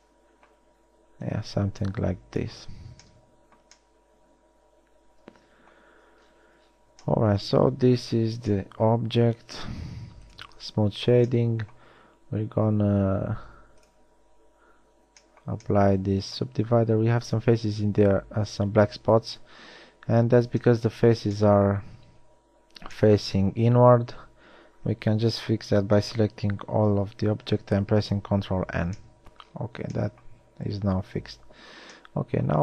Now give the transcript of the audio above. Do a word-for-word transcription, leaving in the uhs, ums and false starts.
Yeah, something like this. Alright, so this is the object. Smooth shading. We're gonna apply this subdivider. We have some faces in there as some black spots, and that's because the faces are facing inward. We can just fix that by selecting all of the object and pressing control N. Okay, that is now fixed. Okay, now